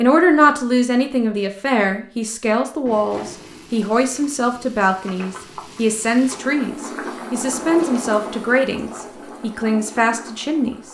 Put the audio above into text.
In order not to lose anything of the affair, he scales the walls, he hoists himself to balconies, he ascends trees, he suspends himself to gratings, he clings fast to chimneys.